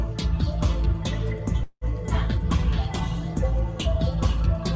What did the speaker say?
(no speech)